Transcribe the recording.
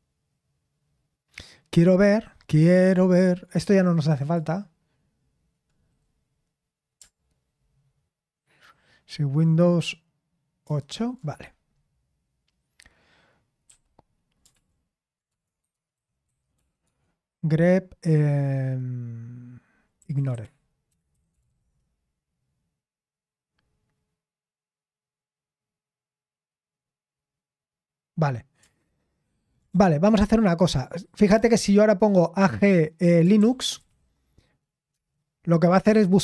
Quiero ver. Esto ya no nos hace falta. Si Windows 8, vale. grep ignore. Vale. Vale, vamos a hacer una cosa. Fíjate que si yo ahora pongo AG Linux, lo que va a hacer es buscar